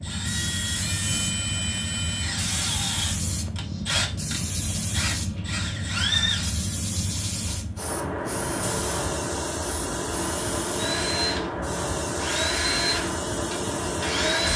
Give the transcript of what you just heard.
(no speech)